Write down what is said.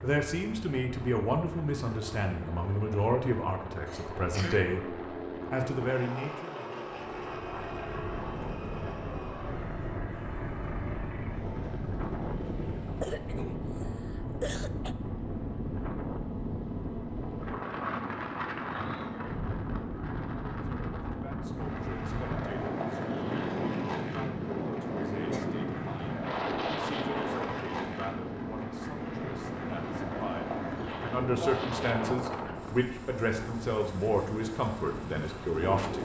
There seems to me to be a wonderful misunderstanding among the majority of architects of the present day as to the very nature of sculptures, commentators, a state of mind, Caesar's occasion rather one of sumptuous pride, and under circumstances which addressed themselves more to his comfort than his curiosity.